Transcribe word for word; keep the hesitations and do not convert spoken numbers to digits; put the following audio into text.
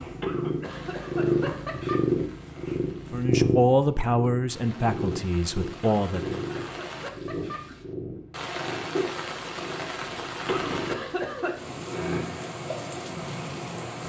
Furnish all the powers and faculties with all that